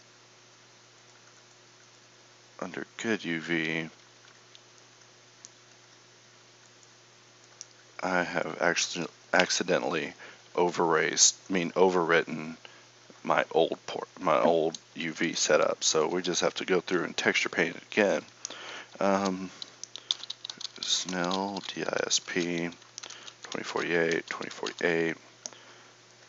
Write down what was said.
under get UV, I have accidentally overwritten my old UV setup. So we just have to go through and texture paint it again. Snell DISP 2048, 2048.